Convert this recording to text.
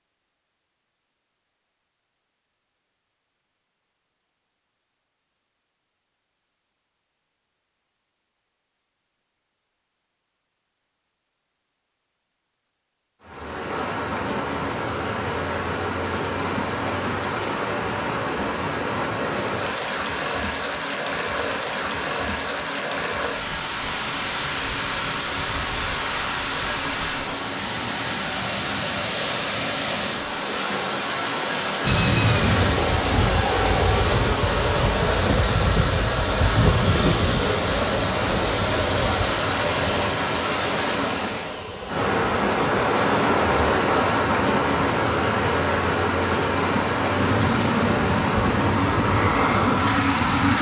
(no speech)